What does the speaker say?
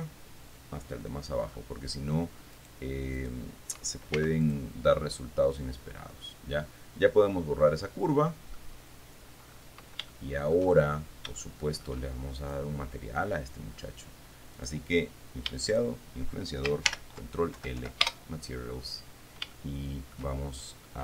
hasta el de más abajo, porque si no se pueden dar resultados inesperados. Ya podemos borrar esa curva. Y ahora, por supuesto, le vamos a dar un material a este muchacho. Así que influenciado, influenciador, control L, materials, y vamos